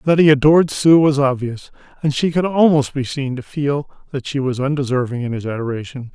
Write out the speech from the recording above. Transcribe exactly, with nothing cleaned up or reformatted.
That he adored Sue was obvious, and she could almost be seen to feel that she was undeserving in his adoration.